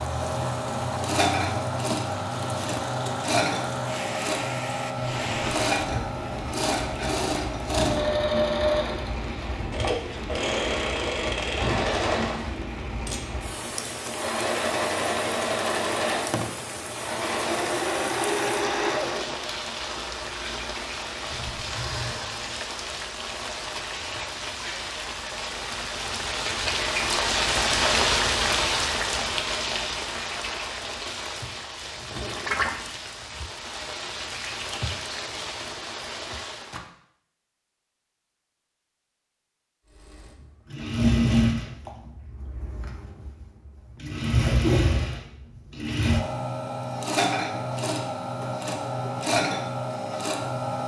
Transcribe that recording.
(no speech)